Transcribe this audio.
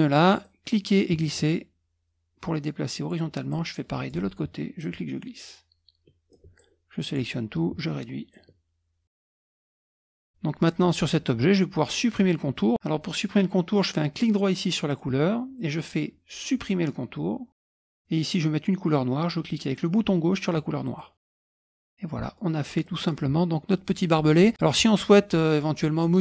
Là, cliquer et glisser. Pour les déplacer horizontalement, je fais pareil de l'autre côté, je clique, je glisse. Je sélectionne tout, je réduis. Donc maintenant sur cet objet, je vais pouvoir supprimer le contour. Alors pour supprimer le contour, je fais un clic droit ici sur la couleur, et je fais supprimer le contour. Et ici je vais mettre une couleur noire, je clique avec le bouton gauche sur la couleur noire. Et voilà, on a fait tout simplement donc notre petit barbelé. Alors si on souhaite éventuellement